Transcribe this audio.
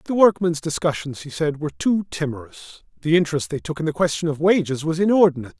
The workmen's discussions, he said, were too timorous. The interest they took in the question of wages was inordinate.